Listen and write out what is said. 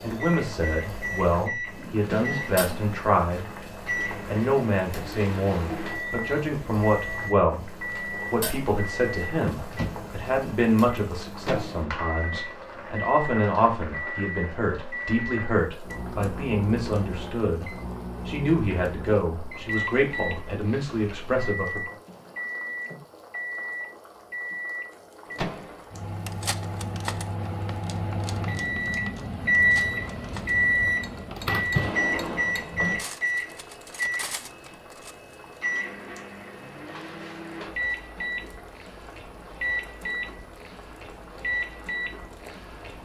And Wemyss said, well, he had done his best and tried, and no man could say more. But judging from what people had said to him, it hadn't been much of a success sometimes, and often he had been hurt, deeply hurt, by being misunderstood. She knew he had to go. She was grateful and immensely expressive of her.